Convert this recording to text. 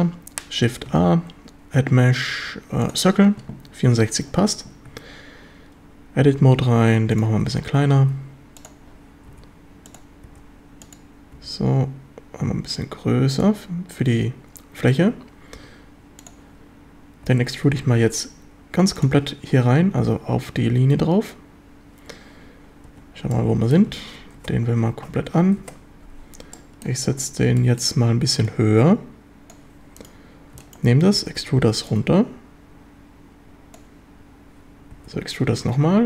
Shift A, Add Mesh, Circle, 64 passt. Edit Mode rein, den machen wir ein bisschen kleiner. So, einmal ein bisschen größer für die Fläche. Den extrude ich mal jetzt ganz komplett hier rein, also auf die Linie drauf. Schauen wir mal, wo wir sind. Den will mal komplett an. Ich setze den jetzt mal ein bisschen höher. Nehme das, extrude das runter. So, extrude das nochmal.